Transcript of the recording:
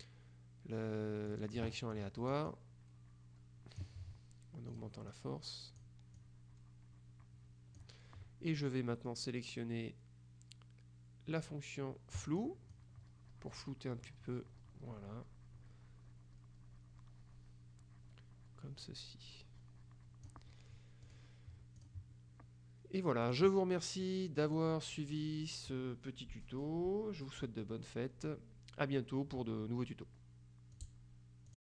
la direction aléatoire en augmentant la force. Et je vais maintenant sélectionner la fonction flou pour flouter un petit peu, voilà, comme ceci. Et voilà, je vous remercie d'avoir suivi ce petit tuto. Je vous souhaite de bonnes fêtes. À bientôt pour de nouveaux tutos.